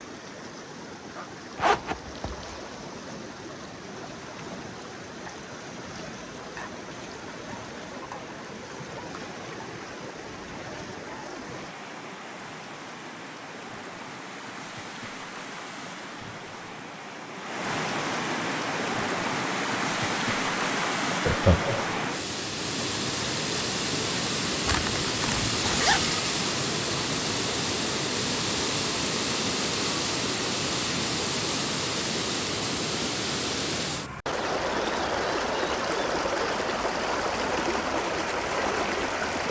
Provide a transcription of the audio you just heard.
(no speech)